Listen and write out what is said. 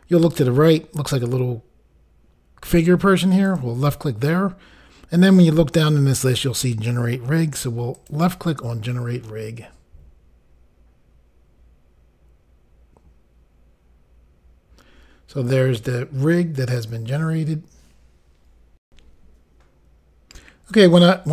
You'll look to the right, looks like a little figure person here. We'll left click there. And then when you look down in this list, you'll see generate rig. So we'll left click on generate rig. So there's the rig that has been generated. Okay, when